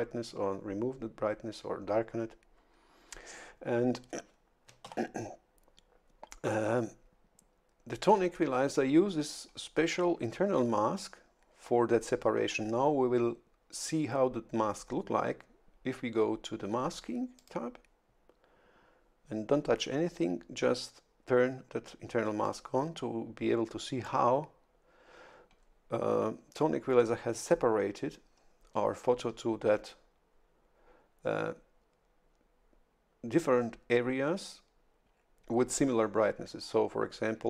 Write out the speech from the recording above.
brightness or remove the brightness or darken it. And the tone equalizer uses special internal mask for that separation. Now we will see how that mask look like if we go to the masking tab and don't touch anything, just turn that internal mask on to be able to see how tone equalizer has separated our photo to that different areas with similar brightnesses. So for example,